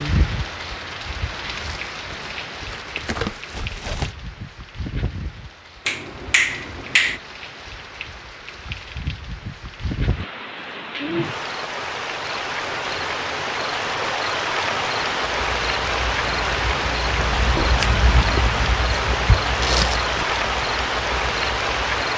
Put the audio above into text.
(no speech)